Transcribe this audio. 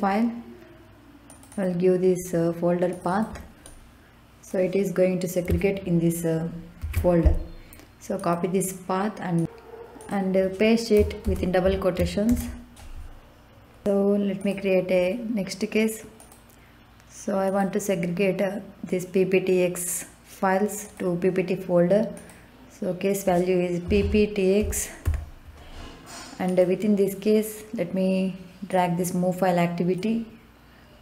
file. I'll give this folder path, so it is going to segregate in this folder. So copy this path and paste it within double quotations. So let me create a next case. So I want to segregate this pptx files to ppt folder. So case value is pptx, and within this case let me drag this move file activity